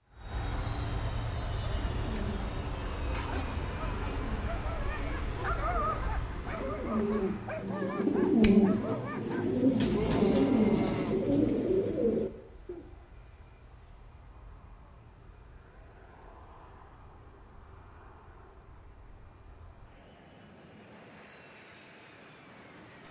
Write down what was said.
(no speech)